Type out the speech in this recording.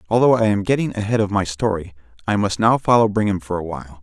Although I am getting ahead of my story, I must now follow Brigham for a while.